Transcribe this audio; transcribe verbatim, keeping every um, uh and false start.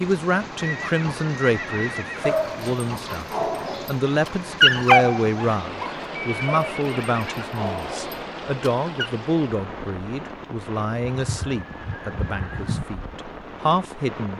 He was wrapped in crimson draperies of thick woolen stuff, and the leopard-skin railway rug was muffled about his knees. A dog of the bulldog breed was lying asleep at the banker's feet. Half hidden